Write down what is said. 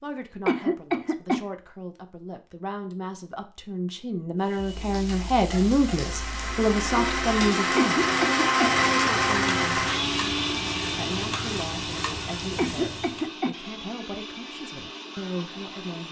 Margaret could not help her looks, with the short, curled upper lip, the round, massive, upturned chin, the manner of carrying her head, her movements, full of a soft feminine defense. That natural law is every other. You can't help but it consciously. No, not ordinary.